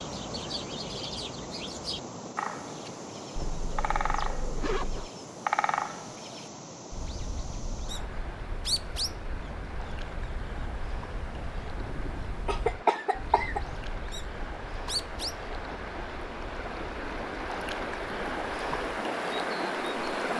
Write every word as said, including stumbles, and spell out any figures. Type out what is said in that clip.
(no speech)